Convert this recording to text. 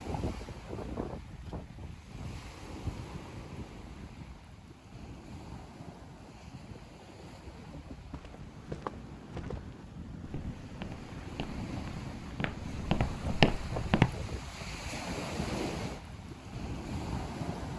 (no speech)